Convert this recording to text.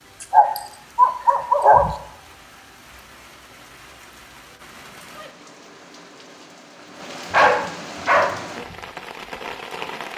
(no speech)